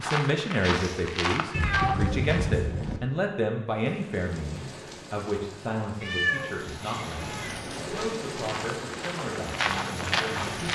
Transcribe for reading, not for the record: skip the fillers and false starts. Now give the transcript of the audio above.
Send missionaries, if they please, to preach against it, and let them, by any fair means, of which silencing the teacher is not one, expose the prophet of similar doctrines among their own people.